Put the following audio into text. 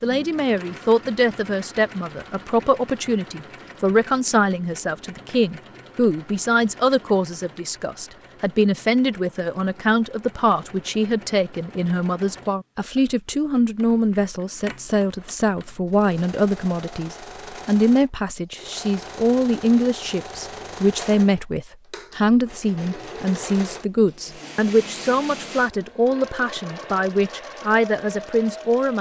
The Lady Mary thought the death of her stepmother a proper opportunity for reconciling herself to the king, who, besides other causes of disgust, had been offended with her on account of the part which she had taken in her mother's quarrel. A fleet of 200 Norman vessels set sail to the south for wine and other commodities, and in their passage seized all the English ships which they met with, hanged the seamen, and seized the goods, and which so much flattered all the passions by which, either as a prince or a